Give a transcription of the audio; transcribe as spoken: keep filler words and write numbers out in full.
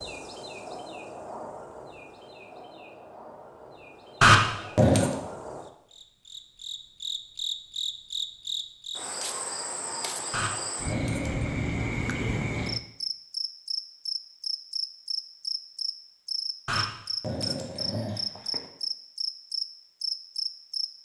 (no speech)